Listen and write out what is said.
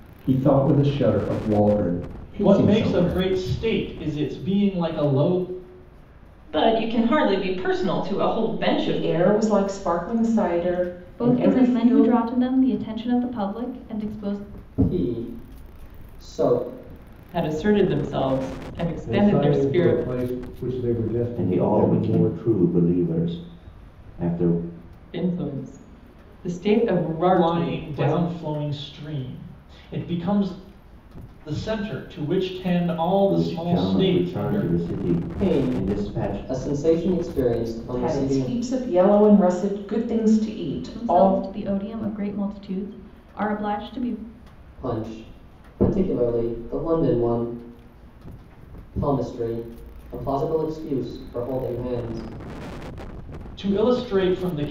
He thought with a shudder of Waldron. What makes a great state is its being like a low... But it can hardly be personal to a whole bench of... The air was like sparkling cider. Both because men who draw to them the attention of the public and expose... He, so, had asserted themselves and extended their spirit. Which they were destined and they all became true believers after influence. The state of lying down-flowing stream. It becomes the center to which tend all the small states under the city. Pain and dispatch. A sensation experienced on the city. Heaps of yellow and russet good things to eat. All to the odium of great multitudes are obliged to be punch, particularly the London one. Palmistry, a plausible excuse for holding hands. To illustrate from the